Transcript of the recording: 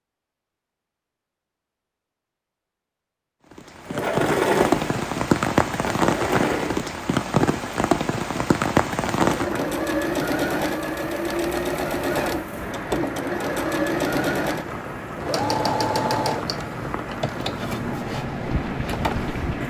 (no speech)